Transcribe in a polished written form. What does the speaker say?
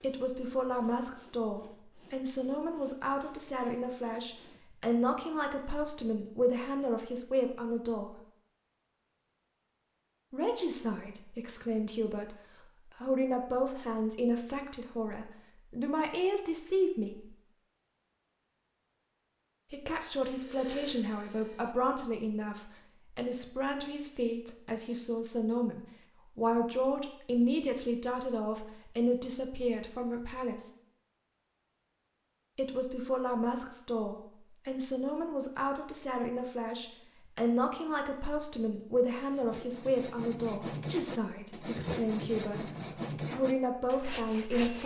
It was before La Masque's door, and Sir Norman was out of the cellar in a flash, and knocking like a postman with the handle of his whip on the door. "Regicide!" exclaimed Hubert, holding up both hands in affected horror. "Do my ears deceive me?" He cut short his flirtation, however, abruptly enough, and sprang to his feet as he saw Sir Norman, while George immediately darted off and disappeared from the palace. It was before La Masque's door, and Sir Norman was out of the cellar in a flash, and knocking like a postman with the handle of his whip on the door. "Regicide!" exclaimed Hubert, holding up both hands in a